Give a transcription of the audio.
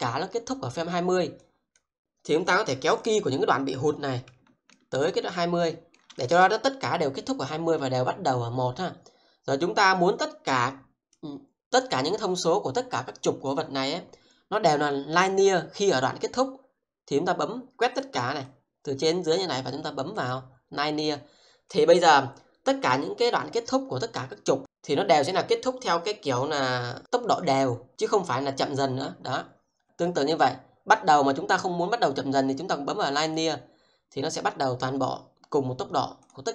Cá nó kết thúc ở frame 20 thì chúng ta có thể kéo key của những cái đoạn bị hụt này tới cái đoạn 20 để cho nó tất cả đều kết thúc ở 20 và đều bắt đầu ở 1 ha. Rồi chúng ta muốn tất cả những cái thông số của tất cả các trục của vật này ấy, nó đều là linear khi ở đoạn kết thúc thì chúng ta bấm quét tất cả này từ trên đến dưới như này và chúng ta bấm vào linear. Thì bây giờ tất cả những cái đoạn kết thúc của tất cả các trục thì nó đều sẽ là kết thúc theo cái kiểu là tốc độ đều chứ không phải là chậm dần nữa. Đó. Tương tự như vậy, bắt đầu mà chúng ta không muốn bắt đầu chậm dần thì chúng ta bấm vào linear thì nó sẽ bắt đầu toàn bộ cùng một tốc độ của tất